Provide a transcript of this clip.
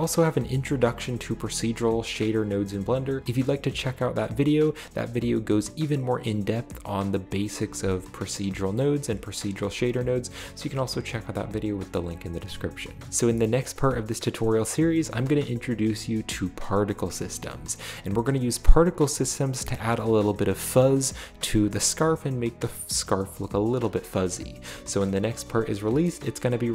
also have an introduction to procedural shader nodes in Blender. If you'd like to check out that video goes even more in depth on the basics of procedural nodes and procedural shader nodes, so you can also check out that video with the link in the description. So in the next part of this tutorial series, I'm going to introduce you to particle systems, and we're going to use particle systems to add a little bit of fuzz to the scarf and make the scarf look a little bit fuzzy. So when the next part is released, it's going to be